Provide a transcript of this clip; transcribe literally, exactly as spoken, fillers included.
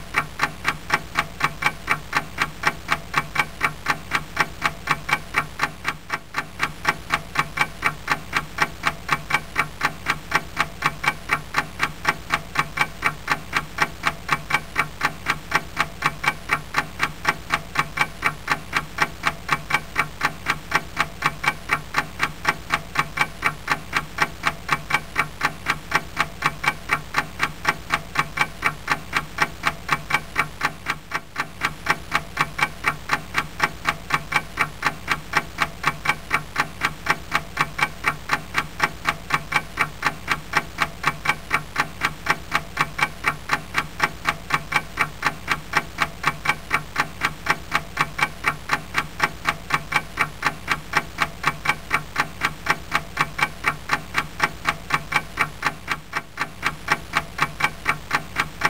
(no speech)